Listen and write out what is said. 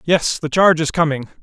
Yes, the charge is coming.